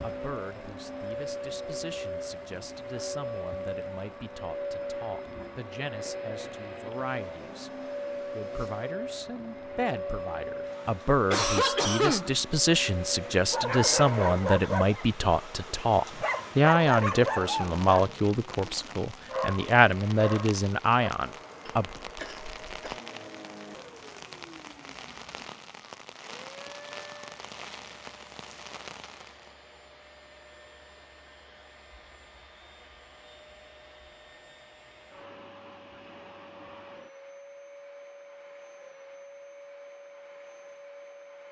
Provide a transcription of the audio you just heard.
a bird whose thievish disposition suggested to someone that it might be taught to talk. The genus has two varieties, good providers and bad provider. A bird whose thievish disposition suggested to someone that it might be taught to talk. The ion differs from the molecule, the corpuscle, and the atom in that it is an ion.